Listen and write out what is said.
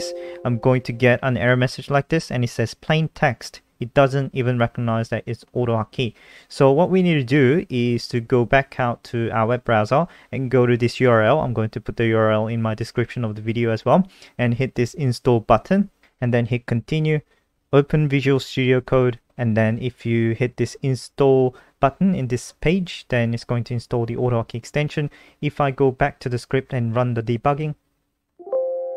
I'm going to get an error message like this, and it says plain text. It doesn't even recognize that it's AutoHotkey. So what we need to do is to go back out to our web browser and go to this URL. I'm going to put the URL in my description of the video as well, and hit this install button, and then hit continue, open Visual Studio Code, and then if you hit this install button in this page, then it's going to install the AutoHotkey extension. If I go back to the script and run the debugging,